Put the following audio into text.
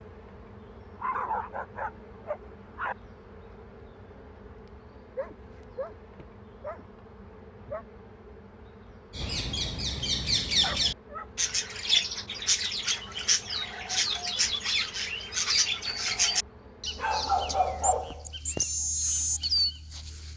(no speech)